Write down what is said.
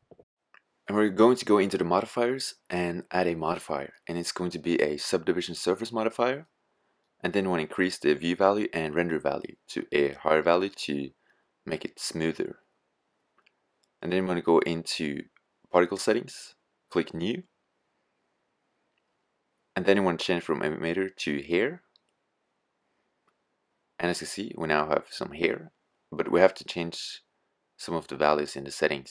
And we're going to go into the modifiers and add a modifier, and it's going to be a subdivision surface modifier. And then we'll increase the view value and render value to a higher value to make it smoother. And then I'm going to go into particle settings, click new, and then you want to change from emitter to hair. And as you see, we now have some hair, but we have to change some of the values in the settings.